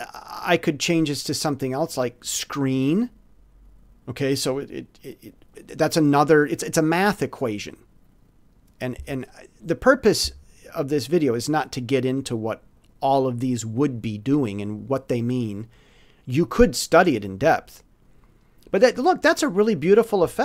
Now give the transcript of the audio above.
I could change this to something else like screen. Okay, so that's another, it's a math equation. And the purpose of this video is not to get into what all of these would be doing and what they mean. You could study it in depth. But look, that's a really beautiful effect.